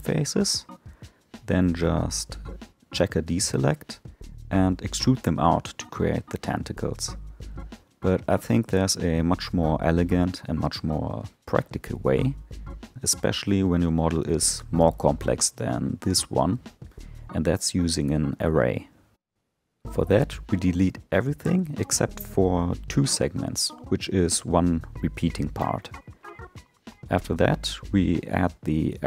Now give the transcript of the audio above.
faces, then just checker deselect and extrude them out to create the tentacles. But I think there's a much more elegant and much more practical way, especially when your model is more complex than this one, and that's using an array. For that we delete everything except for 2 segments, which is one repeating part. After that we add the